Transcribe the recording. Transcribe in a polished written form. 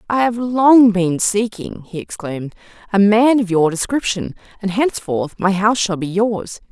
"I have long been seeking," he exclaimed, "a man of your description, and henceforth my house shall be yours.